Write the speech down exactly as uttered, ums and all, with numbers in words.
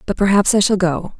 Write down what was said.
but perhaps I shall go.